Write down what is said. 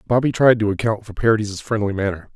Bobby tried to account for Parady's friendly manner.